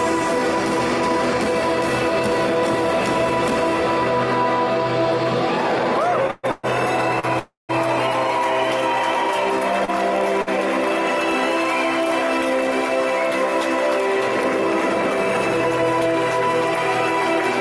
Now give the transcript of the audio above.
(no speech)